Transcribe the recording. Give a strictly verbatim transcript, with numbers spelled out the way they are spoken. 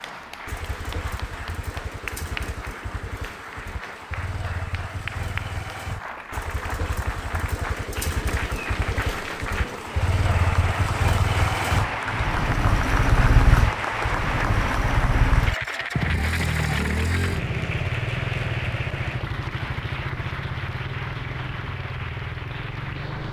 (no speech)